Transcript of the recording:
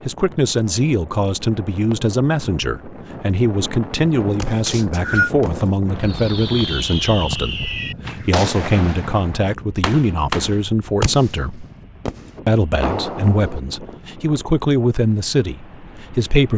His quickness and zeal caused him to be used as a messenger, and he was continually passing back and forth among the Confederate leaders in Charleston. He also came into contact with the Union officers in Fort Sumter. Battle bags and weapons. He was quickly within the city. His papers